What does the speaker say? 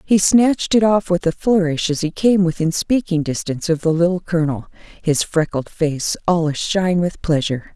He snatched it off with a flourish as he came within speaking distance of the Little Colonel, his freckled face all ashine with pleasure.